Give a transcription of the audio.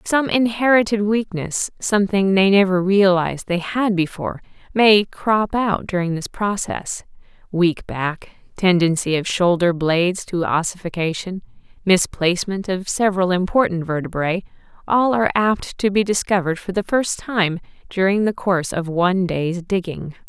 Some inherited weakness, something they never realized they had before, may crop out during this process. Weak back, tendency of shoulder blades to ossification, misplacement of several important vertebrae, all are apt to be discovered for the first time during the course of one day's digging.